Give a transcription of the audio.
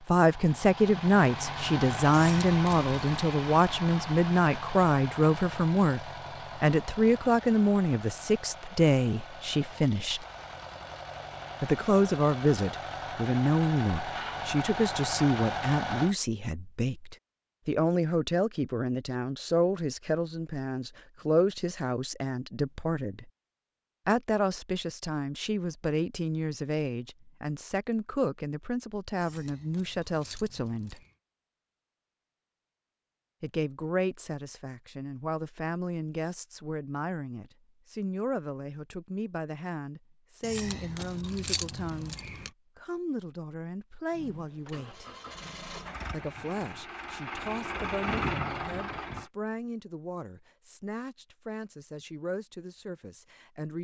5 consecutive nights she designed and modeled until the watchman's midnight cry drove her from work, and at 3 o'clock in the morning of the 6th day she finished. At the close of our visit, with a knowing look, she took us to see what Aunt Lucy had baked. The only hotel keeper in the town sold his kettles and pans, closed his house, and departed. At that auspicious time she was but 18 years of age, and second cook in the principal tavern of Neuchâtel, Switzerland. It gave great satisfaction, and while the family and guests were admiring it, Signora Vallejo took me by the hand, saying in her own musical tongue, "Come, little daughter, and play while you wait." Like a flash, she tossed the bundle from her head, sprang into the water, snatched Frances as she rose to the surface, and